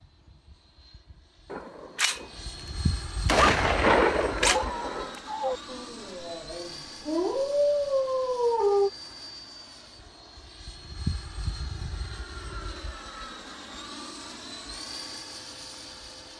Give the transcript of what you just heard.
(no speech)